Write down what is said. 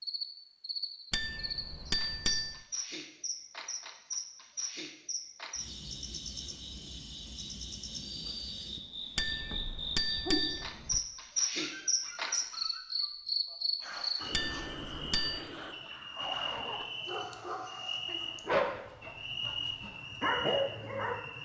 (no speech)